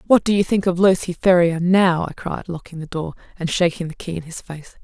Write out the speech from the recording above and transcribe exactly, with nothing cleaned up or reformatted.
"What do you think of Lucy Ferrier now?" I cried, locking the door and shaking the key in his face.